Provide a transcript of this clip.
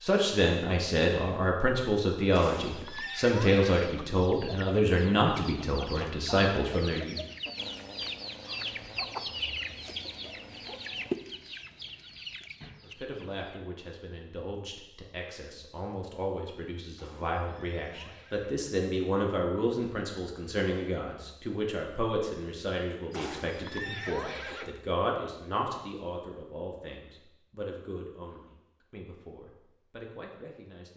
Such then, I said, are principles of theology. Some tales are to be told, and others are not to be told, or disciples from their youth. A fit of laughter which has been indulged to excess almost always produces a violent reaction. Let this then be one of our rules and principles concerning the gods, to which our poets and reciters will be expected to conform, that God is not the author of all things, but of good only. But I quite recognize